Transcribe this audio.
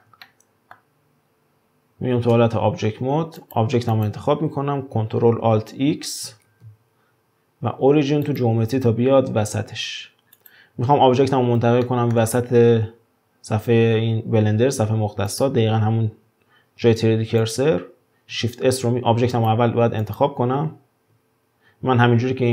میام تو حالت آبجکت مود، آبجکت هم انتخاب میکنم، کنترل آلت ایکس و اوریجین تو جیومتری تا بیاد وسطش. میخوام آبجکت هم منتقل کنم وسط صفحه این بلندر، صفحه مختصات، دقیقا همون جای تریدی کرسر. شیفت اس رو آبجکت هم اول باید انتخاب کنم. من همینجوری که